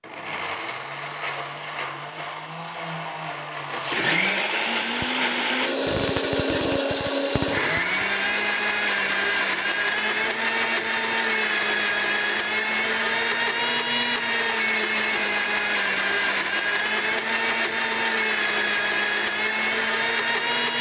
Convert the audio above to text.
(no speech)